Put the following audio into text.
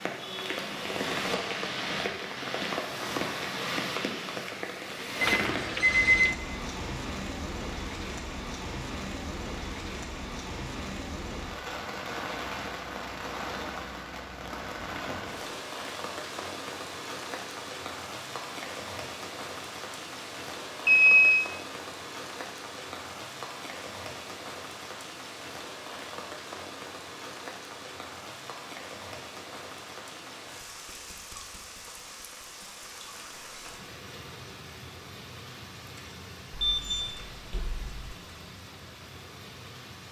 (no speech)